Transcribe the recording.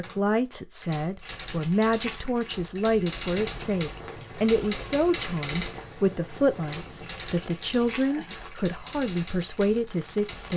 Lights, it said, were magic torches lighted for its sake, and it was so charmed with the footlights that the children could hardly persuade it to sit still.